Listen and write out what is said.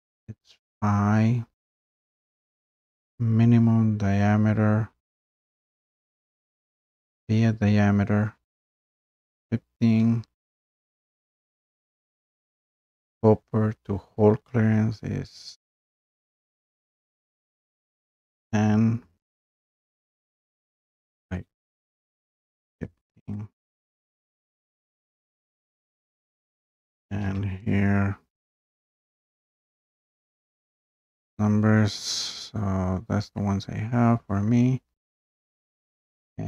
it's phi minimum diameter via diameter 15. Copper to hole clearance is 10 by 15. And here numbers, so that's the ones I have for me.